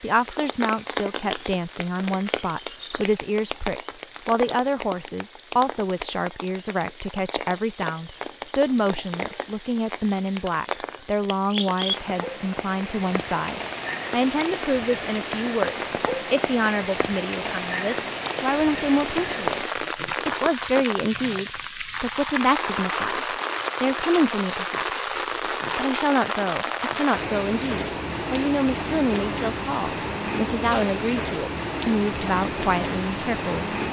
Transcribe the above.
The officer's mount still kept dancing on one spot, with his ears pricked, while the other horses, also with sharp ears erect to catch every sound, stood motionless, looking at the men in black, their long wise heads inclined to one side. I intend to prove this in a few words. If the honourable committee will kindly listen. Why were not they more punctual? It was dirty indeed, but what did that signify? They are coming for me perhaps. But I shall not go. I cannot go indeed. Why, you know Miss Linley may still call. Mrs. Allen agreed to it. He moved about quietly and carefully.